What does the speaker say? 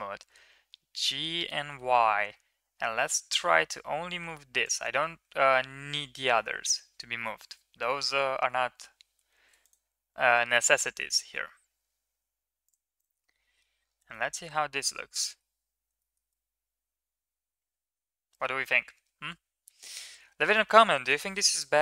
mode, G and Y, and let's try to only move this. I don't need the others to be moved. Those are not necessities here. And let's see how this looks. What do we think? Leave it in a comment. Do you think this is bad?